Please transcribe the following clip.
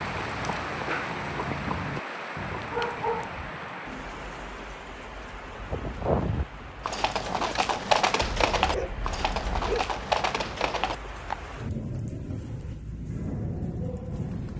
(no speech)